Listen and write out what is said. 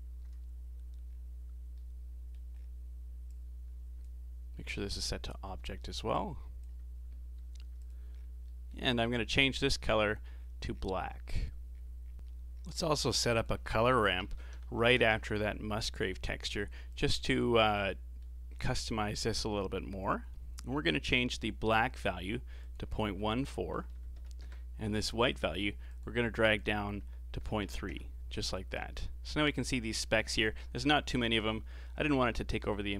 Make sure this is set to object as well. And I'm going to change this color to black. Let's also set up a color ramp right after that Musgrave texture just to customize this a little bit more. And we're going to change the black value to 0.14, and this white value we're going to drag down to 0.3, just like that. So now we can see these specks here. There's not too many of them. I didn't want it to take over the